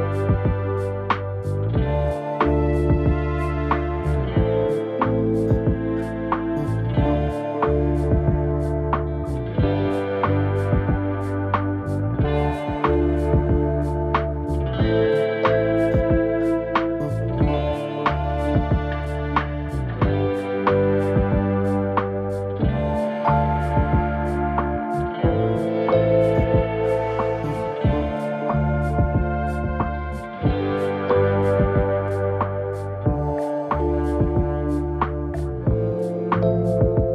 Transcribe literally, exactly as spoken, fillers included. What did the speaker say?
(no speech)